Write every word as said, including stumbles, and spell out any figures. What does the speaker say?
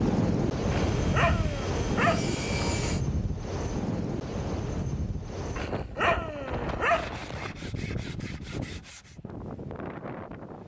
(no speech)